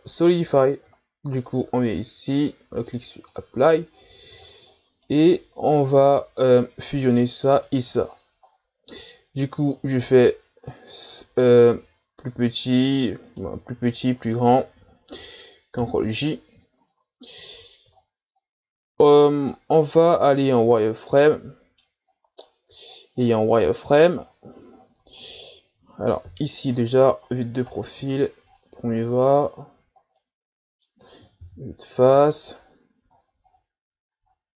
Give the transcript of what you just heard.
Solidify. Du coup, on vient ici, on clique sur Apply et on va fusionner ça et ça. Du coup, je fais plus petit, plus grand. CTRL J. On va aller en wireframe et en wireframe. Alors ici déjà vue de profil, premier va, vue de face,